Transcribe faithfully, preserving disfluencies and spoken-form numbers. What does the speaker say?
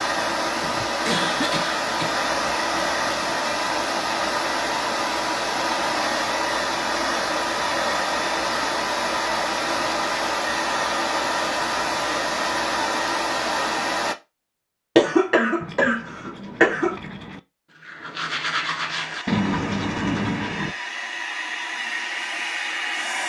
(no speech)